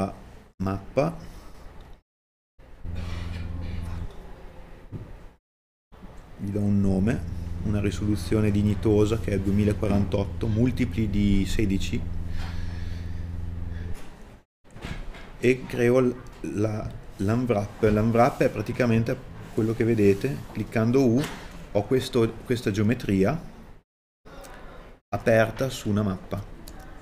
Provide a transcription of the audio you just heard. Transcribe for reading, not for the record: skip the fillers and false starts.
la mappa. Gli do un nome, una risoluzione dignitosa che è 2048, multipli di 16, e creo l'unwrap. L'unwrap è praticamente quello che vedete. Cliccando U ho questa geometria aperta su una mappa.